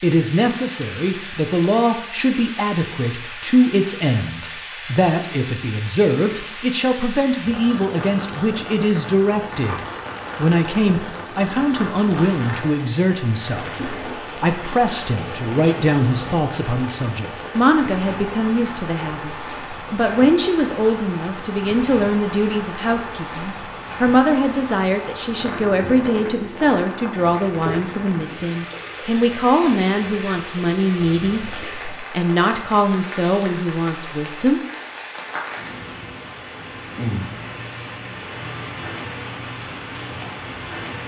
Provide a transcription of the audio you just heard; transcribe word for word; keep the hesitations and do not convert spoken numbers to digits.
It is necessary that the law should be adequate to its end, that, if it be observed, it shall prevent the evil against which it is directed. When I came, I found him unwilling to exert himself. I pressed him to write down his thoughts upon the subject. Monica had become used to the habit, but when she was old enough to begin to learn the duties of housekeeping, her mother had desired that she should go every day to the cellar to draw the wine for the midday. Can we call a man who wants money needy, and not call him so when he wants wisdom? Mm.